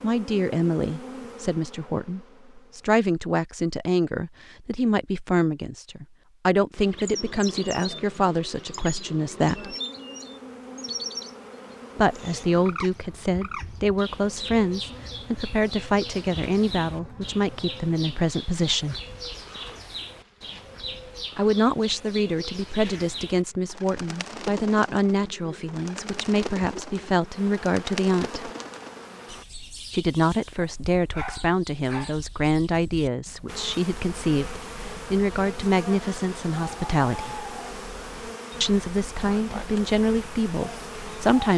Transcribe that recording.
"My dear Emily," said Mr. Wharton, striving to wax into anger that he might be firm against her, "I don't think that it becomes you to ask your father such a question as that." But, as the old Duke had said, they were close friends, and prepared to fight together any battle which might keep them in their present position. I would not wish the reader to be prejudiced against Miss Wharton by the not unnatural feelings which may perhaps be felt in regard to the aunt. She did not at first dare to expound to him those grand ideas which she had conceived in regard to magnificence and hospitality. Actions of this kind had been generally feeble, sometimes